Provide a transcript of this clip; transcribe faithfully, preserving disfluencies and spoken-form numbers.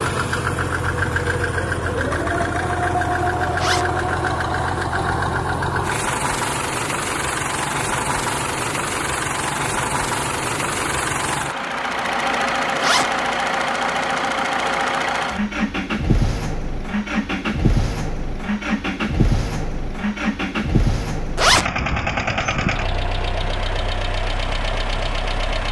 (no speech)